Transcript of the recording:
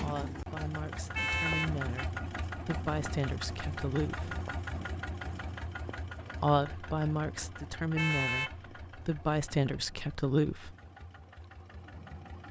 awed by Mark's determined manner, the bystanders kept aloof. Awed by Mark's determined manner, the bystanders kept aloof.